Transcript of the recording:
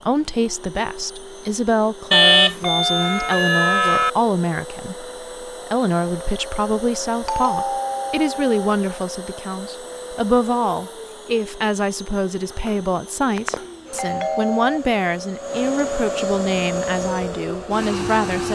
Own taste the best. Isabel, Clara, Rosalind, Eleanor were all American. Eleanor would pitch probably southpaw. "It is really wonderful," said the Count. "Above all, if, as I suppose it is payable at sight, when one bears an irreproachable name as I do, one is rather